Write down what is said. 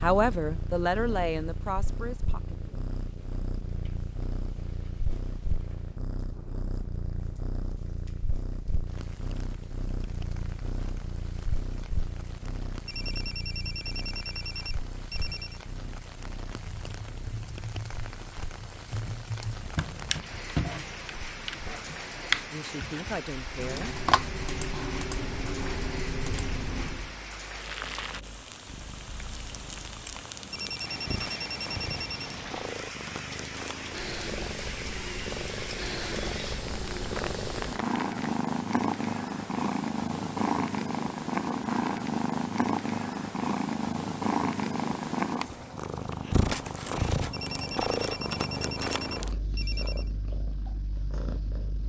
However, the letter lay in the prosperous pocketbook. Will she think I don't care?